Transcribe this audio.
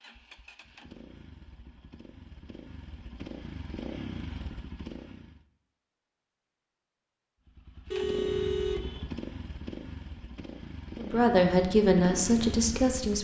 Brother had given us such a disgusting